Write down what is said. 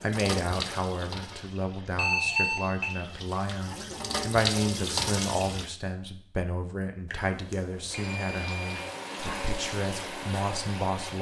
I made out, however, to level down the strip large enough to lie on, and by means of slim alder stems bent over it and tied together, soon had a home with picturesque moss-embossed